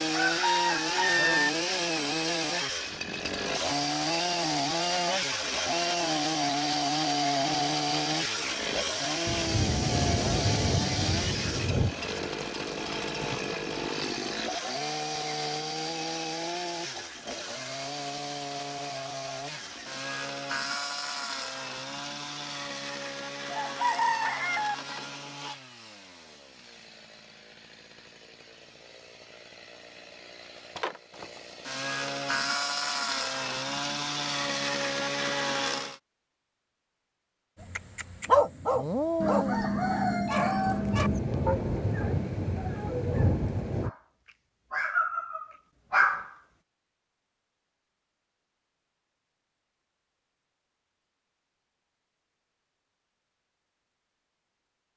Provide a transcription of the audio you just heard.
(no speech)